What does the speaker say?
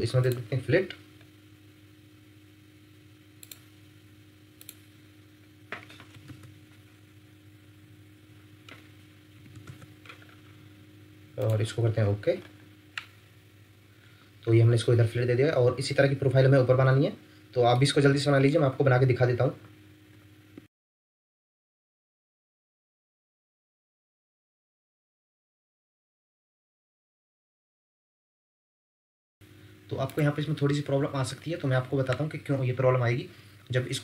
इसमध्ये देते हैं फ्लेट, और इसको करते हैं ओके। तो ये हमने इसको इधर फ्लेट दे दिया और इसी तरह की प्रोफाइल हमें ऊपर बनानी है। तो आप भी इसको जल्दी से बना लीजिए, मैं आपको बना के दिखा देता हूँ। तो आपको यहाँ पे इसमें थोड़ी सी प्रॉब्लम आ सकती है, तो मैं आपको बताता हूँ कि क्यों ये प्रॉब्लम आएगी। जब इसको